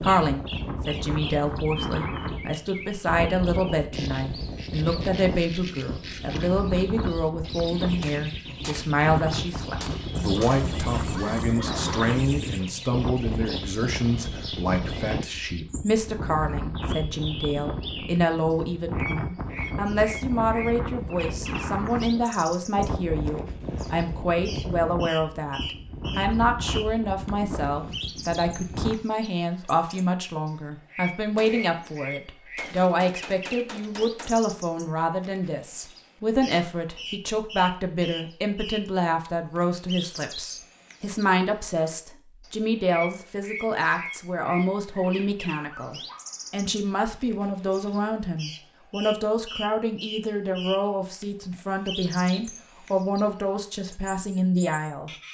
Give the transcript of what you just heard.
"Darling," said Jimmie Dale hoarsely, "I stood beside a little bed tonight and looked at a baby girl, a little baby girl with golden hair, who smiled as she slept." The white-topped wagons strained and stumbled in their exertions like fat sheep. "Mr. Carling," said Jimmie Dale, in a low, even tone, "unless you moderate your voice, someone in the house might hear you. I am quite well aware of that. I am not sure enough myself that I could keep my hands off you much longer. I've been waiting up for it, though I expected you would telephone rather than this." With an effort he choked back the bitter, impotent laugh that rose to his lips. His mind obsessed, Jimmie Dale's physical acts were almost wholly mechanical. And she must be one of those around him, one of those crowding either the row of seats in front or behind, or one of those just passing in the aisle.